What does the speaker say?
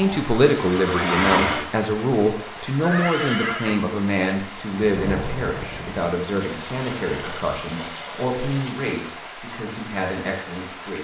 to political liberty amounts, as a rule, to no more than the claim of a man to live in a parish without observing sanitary precautions or being raped because he had an excellent grade.